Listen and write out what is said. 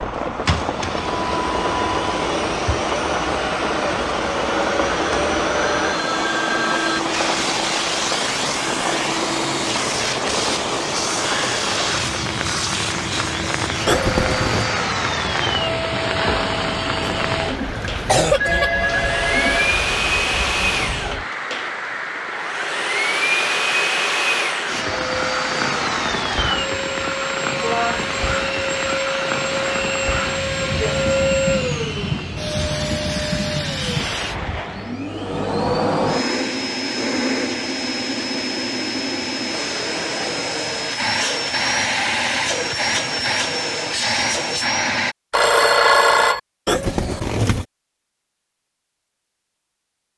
(no speech)